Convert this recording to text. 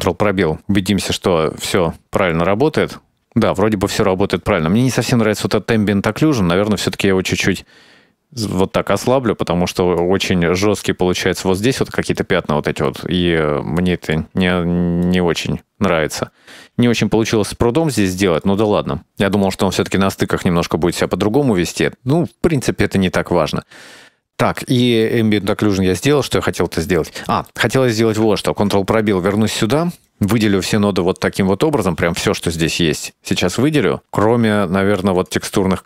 Ctrl-пробел, убедимся, что все правильно работает. Да, вроде бы все работает правильно. Мне не совсем нравится вот этот Ambient Occlusion. Наверное, все-таки я его чуть-чуть вот так ослаблю, потому что очень жесткий получается вот здесь вот какие-то пятна вот эти вот. И мне это не очень нравится. Не очень получилось с прудом здесь сделать, ну да ладно. Я думал, что он все-таки на стыках немножко будет себя по-другому вести. Ну, в принципе, это не так важно. Так, и Ambient Occlusion я сделал. Что я хотел-то сделать? Хотел сделать вот что. Ctrl-пробел, вернусь сюда. Выделю все ноды вот таким вот образом, прям все, что здесь есть, сейчас выделю, кроме, наверное, вот текстурных